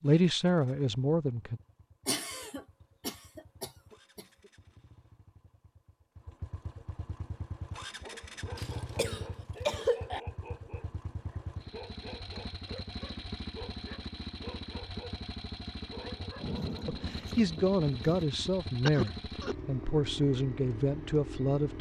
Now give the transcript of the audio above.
Lady Sarah is more than He's gone and got himself married. And poor Susan gave vent to a flood of